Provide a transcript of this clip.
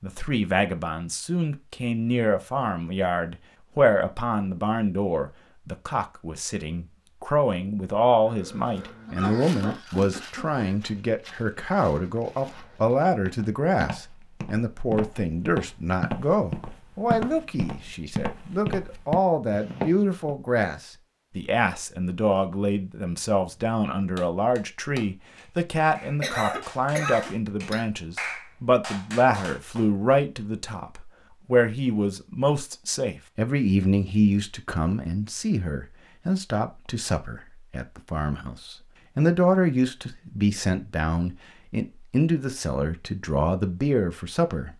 The three vagabonds soon came near a farmyard where, upon the barn door, the cock was sitting, crowing with all his might. And the woman was trying to get her cow to go up a ladder to the grass, and the poor thing durst not go. "Why, look-ye," she said, "look at all that beautiful grass." The ass and the dog laid themselves down under a large tree. The cat and the cock climbed up into the branches, but the latter flew right to the top, where he was most safe. Every evening he used to come and see her, and stop to supper at the farmhouse. And the daughter used to be sent down into the cellar to draw the beer for supper.